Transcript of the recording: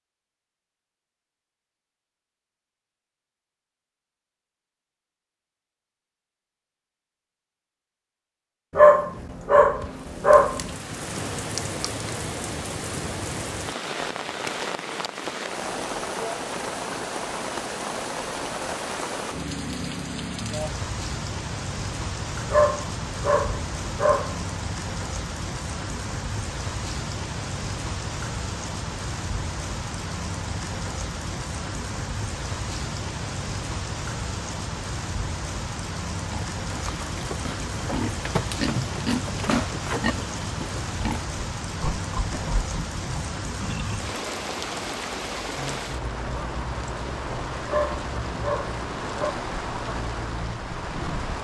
(no speech)